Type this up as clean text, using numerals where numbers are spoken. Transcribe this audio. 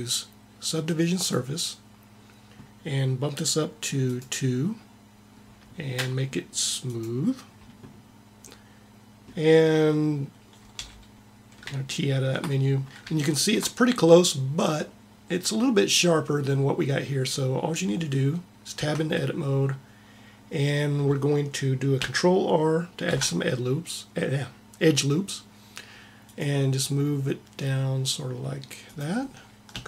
subdivision surface and bump this up to 2 and make it smooth, and key out of that menu, and you can see it's pretty close, but it's a little bit sharper than what we got here. So all you need to do is tab into edit mode, and we're going to do a Control-R to add some edge loops, and just move it down sort of like that.